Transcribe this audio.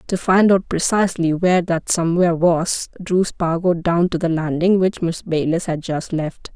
To find out precisely where that somewhere was, Drew Spargo down to the landing which Miss Bayliss had just left.